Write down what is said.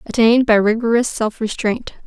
attained by rigorous self-restraint.